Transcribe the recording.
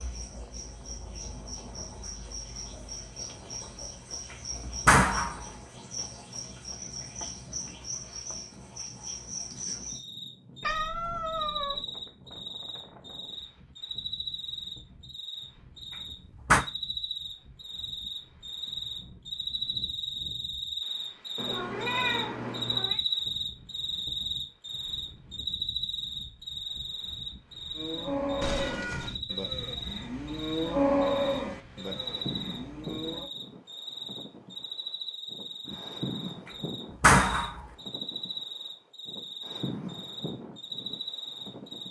(no speech)